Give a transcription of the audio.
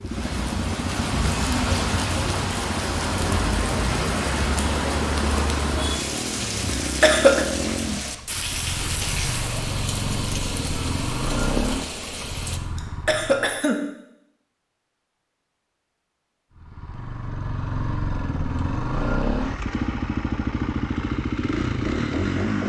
(no speech)